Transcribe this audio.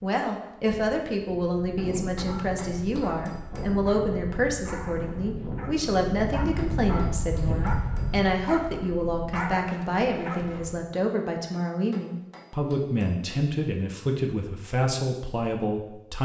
Well, if other people will only be as much impressed as you are, and will open their purses accordingly, we shall have nothing to complain of," said Nora; "and I hope that you will all come back and buy everything that is left over by to morrow evening." Public men tempted and afflicted with a facile, pliable, time